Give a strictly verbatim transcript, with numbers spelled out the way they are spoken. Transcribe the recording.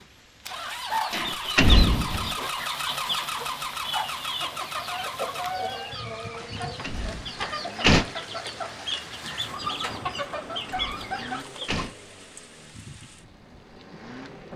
(no speech)